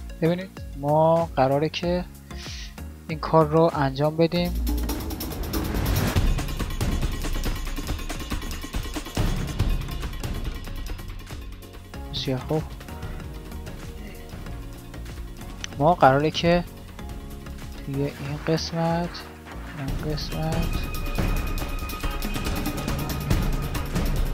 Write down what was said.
ببینید ما قراره که این کار رو انجام بدیم. بسیار خوب، ما قراره که توی این قسمت